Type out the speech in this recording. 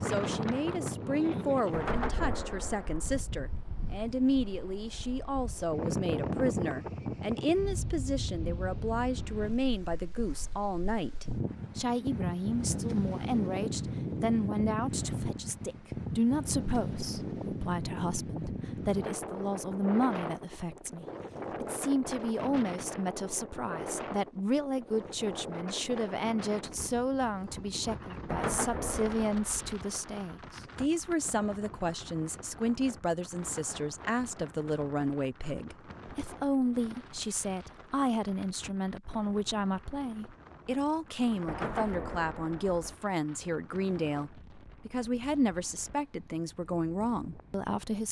So she made a spring forward and touched her second sister, and immediately she also was made a prisoner. And in this position they were obliged to remain by the goose all night. Scheih Ibrahim, still more enraged, then went out to fetch a stick. "Do not suppose," replied her husband, "that it is the loss of the money that affects me." It seemed to be almost a matter of surprise that really good churchmen should have endured so long to be shackled by subservience to the state. These were some of the questions Squinty's brothers and sisters asked of the little runaway pig. "If only," she said, "I had an instrument upon which I might play." It all came like a thunderclap on Gil's friends here at Greendale, because we had never suspected things were going wrong. After his